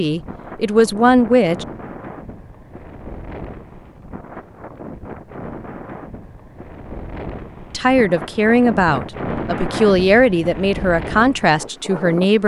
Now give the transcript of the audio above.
It was one which tired of caring about, a peculiarity that made her a contrast to her neighbor.